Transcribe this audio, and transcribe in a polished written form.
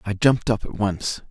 I jumped up at once.